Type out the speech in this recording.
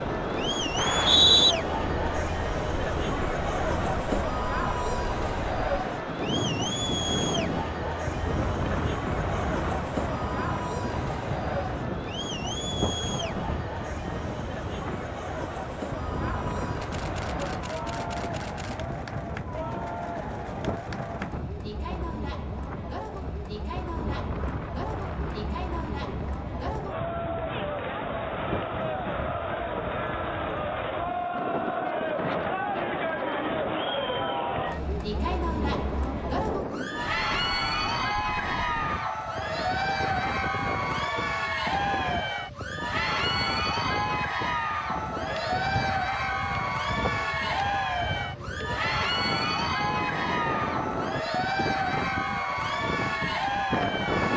(no speech)